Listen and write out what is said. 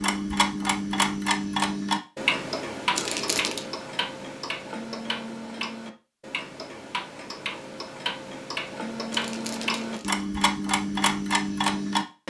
(no speech)